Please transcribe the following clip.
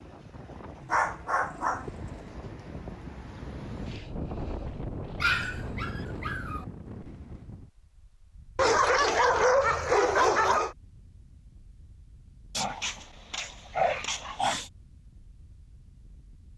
(no speech)